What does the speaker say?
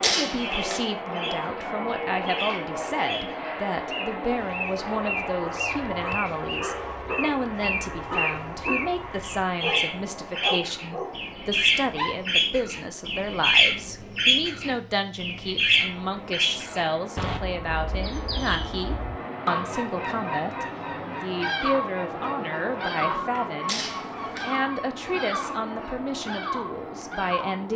It will be perceived, no doubt, from what I have already said, that the Baron was one of those human anomalies, now and then to be found, who make the science of mystification the study and the business of their lives. He needs no dungeon keeps and monkish cells to play about in, not he. On single combat, the Theatre of Honor by Favyn, and a treatise on the permission of duels by N.